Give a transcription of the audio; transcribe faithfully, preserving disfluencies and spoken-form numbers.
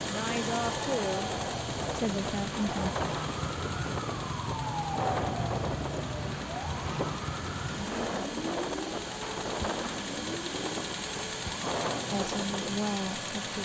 Nice off too, said the captain comfortably. I said, well, if the